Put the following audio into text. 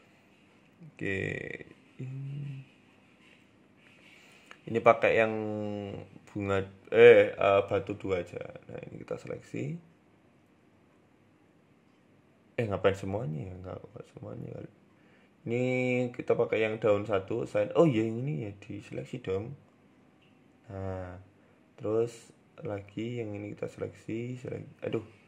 Oke. Ini pakai yang bunga batu 2 aja. Nah, ini kita seleksi. Ngapain semuanya ya? Enggak semuanya kali. Ini kita pakai yang daun 1 sign. Oh iya, ini ya diseleksi dong. Nah, terus lagi yang ini kita seleksi. Aduh,